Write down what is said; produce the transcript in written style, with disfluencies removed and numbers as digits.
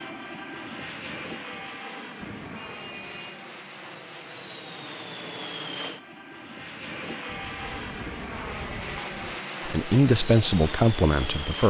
An indispensable complement of the fur.